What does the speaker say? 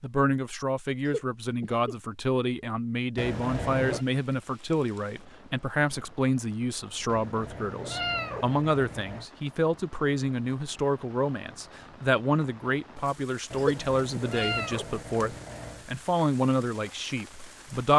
The burning of straw figures representing gods of fertility on May Day bonfires may have been a fertility rite, and perhaps explains the use of straw birth girdles. Among other things, he fell to praising a new historical romance that one of the great popular storytellers of the day had just put forth, and following one another like sheep.